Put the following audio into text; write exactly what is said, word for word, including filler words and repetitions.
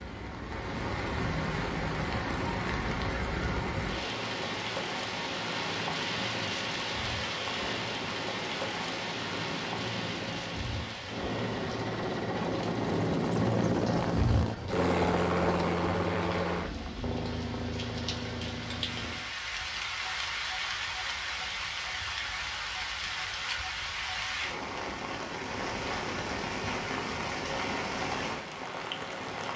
(no speech)